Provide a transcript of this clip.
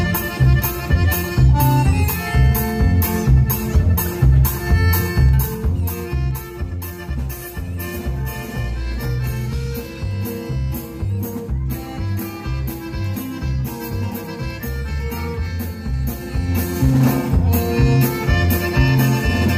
(no speech)